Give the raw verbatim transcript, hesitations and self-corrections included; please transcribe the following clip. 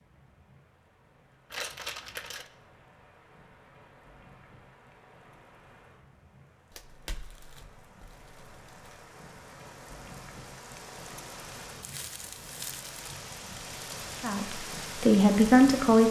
They had begun to call each